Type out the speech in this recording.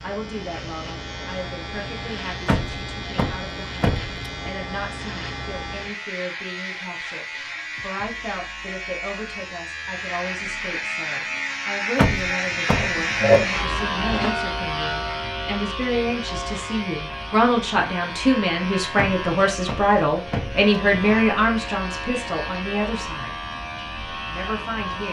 I will do that, Lala. I have been perfectly happy since you took me out of the hut, and have not seemed to feel any fear of being recaptured, for I felt that if they overtook us, I could always escape so. I wrote you a letter before, but I have received no answer from you, and was very anxious to see you. Ronald shot down 2 men who sprang at the horse's bridle, and he heard Mary Armstrong's pistol on the other side. Never find here.